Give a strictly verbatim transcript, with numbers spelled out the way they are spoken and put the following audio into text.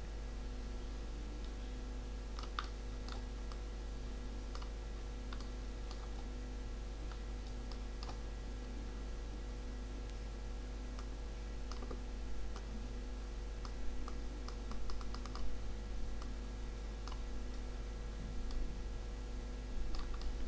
(no speech)